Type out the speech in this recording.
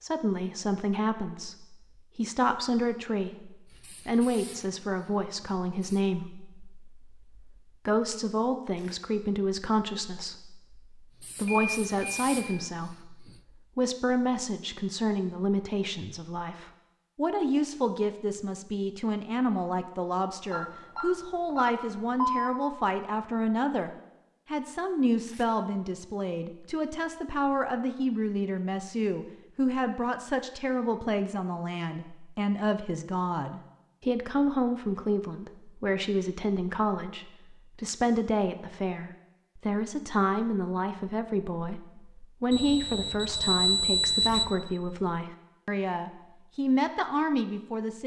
Suddenly, something happens. He stops under a tree and waits as for a voice calling his name. Ghosts of old things creep into his consciousness. The voices outside of himself whisper a message concerning the limitations of life. What a useful gift this must be to an animal like the lobster, whose whole life is one terrible fight after another. Had some new spell been displayed to attest the power of the Hebrew leader Mesu, who had brought such terrible plagues on the land, and of his God. He had come home from Cleveland, where she was attending college, to spend a day at the fair. There is a time in the life of every boy when he, for the first time, takes the backward view of life. He met the army before the